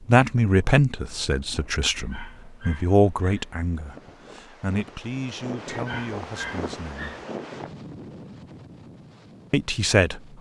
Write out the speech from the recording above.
That me repenteth, said Sir Tristram, of your great anger. An it please you, tell me your husband's name. Wait, he said,